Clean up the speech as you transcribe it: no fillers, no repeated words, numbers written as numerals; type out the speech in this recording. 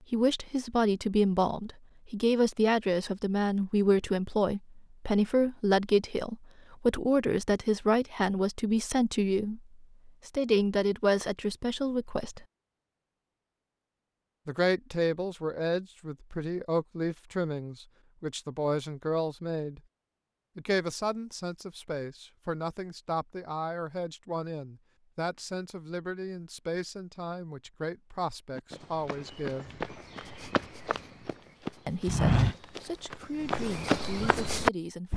He wished his body to be embalmed. He gave us the address of the man we were to employ, Pennifer, Ludgate Hill, with orders that his right hand was to be sent to you, stating that it was at your special request. The great tables were edged with pretty oak-leaf trimmings, which the boys and girls made. It gave a sudden sense of space, for nothing stopped the eye or hedged one in, that sense of liberty in space and time which great prospects always give. And he said, "Such queer dreams of the legal cities and